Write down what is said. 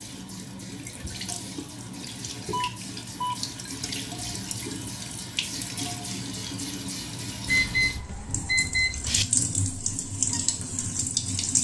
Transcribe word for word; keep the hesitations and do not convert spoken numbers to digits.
(no speech)